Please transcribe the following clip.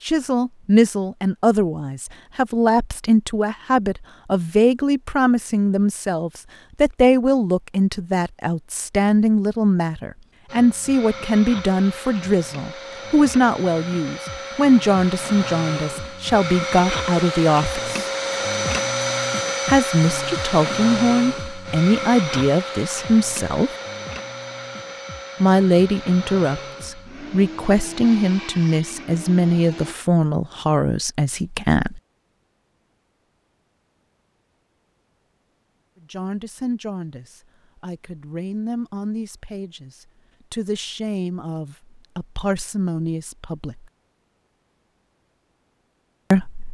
Chisel, Mizzle, and otherwise have lapsed into a habit of vaguely promising themselves that they will look into that outstanding little matter and see what can be done for Drizzle, who is not well used, when Jaundice and Jaundice shall be got out of the office. Has Mr. Tulkinghorn any idea of this himself? My lady interrupts, requesting him to miss as many of the formal horrors as he can. Jaundice and Jaundice, I could rain them on these pages, to the shame of a parsimonious public.